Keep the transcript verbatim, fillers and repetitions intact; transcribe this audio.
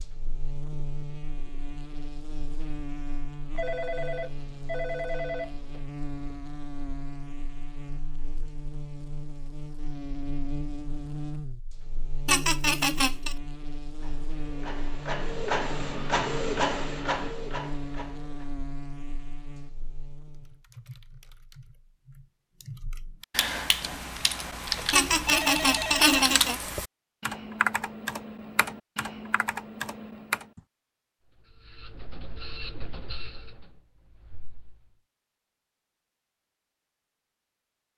(no speech)